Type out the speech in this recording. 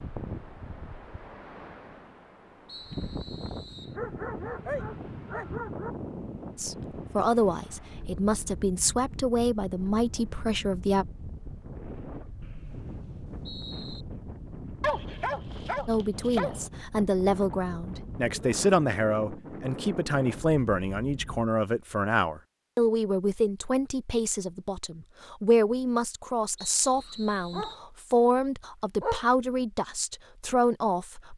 For otherwise, it must have been swept away by the mighty pressure of the snow between us and the level ground. Next, they sit on the harrow and keep a tiny flame burning on each corner of it for an hour. Till we were within 20 paces of the bottom, where we must cross a soft mound formed of the powdery dust thrown off